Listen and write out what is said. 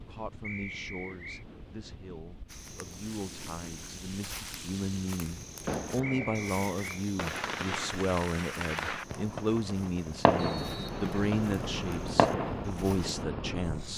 Apart from these shores, this hill of Yule tide to the mystic human meaning. Only by law of you swell and ebb, enclosing me the same, the brain that shapes, the voice that chants.